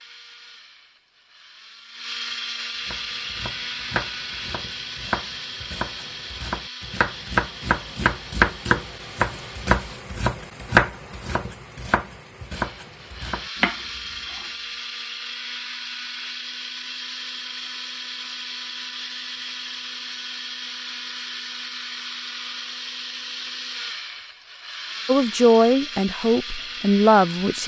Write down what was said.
Full of joy and hope and love which